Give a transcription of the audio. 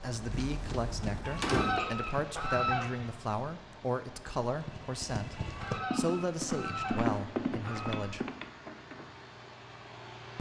as the bee collects nectar and departs without injuring the flower, or its color, or scent, so let a sage dwell in his village.